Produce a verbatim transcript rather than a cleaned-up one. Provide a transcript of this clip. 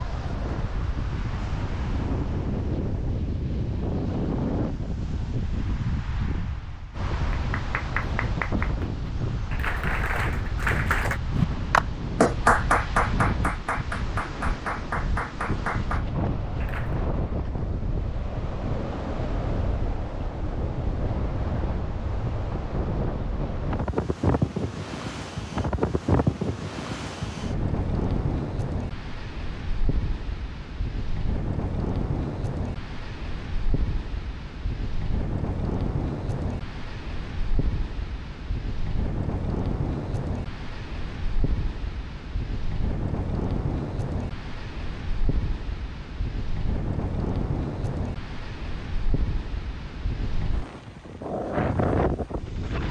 (no speech)